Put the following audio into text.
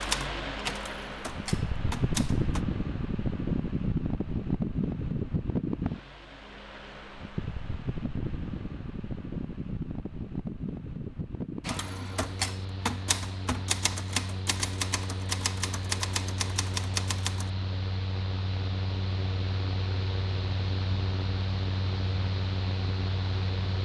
(no speech)